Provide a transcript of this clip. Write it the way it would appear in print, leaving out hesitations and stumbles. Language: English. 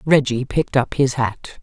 Reggie picked up his hat.